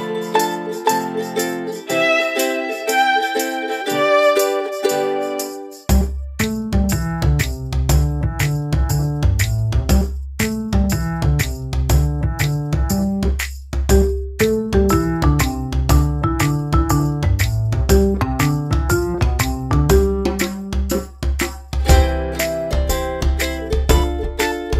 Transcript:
(no speech)